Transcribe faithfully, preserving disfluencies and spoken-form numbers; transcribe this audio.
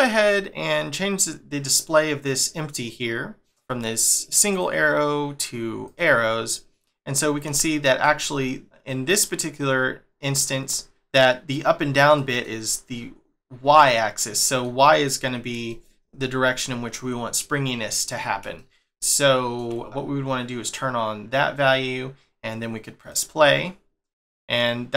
ahead and change the display of this empty here from this single arrow to arrows. And so we can see that actually in this particular instance that the up and down bit is the y-axis. So y is going to be the direction in which we want springiness to happen. So what we would want to do is turn on that value, and then we could press play. And